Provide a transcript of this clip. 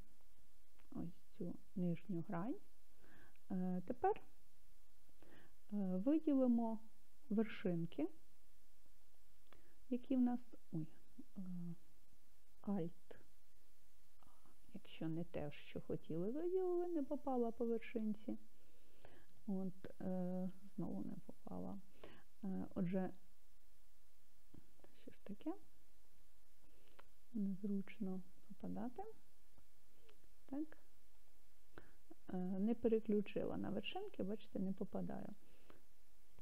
ось цю нижню грань. Тепер виділимо вершинки, які в нас, Alt, якщо не те, що хотіли виділили, не попала по вершинці. Знову не попала. Отже, що ж таке? Незручно попадати. Так. Не переключила на вершинки, бачите, не попадаю.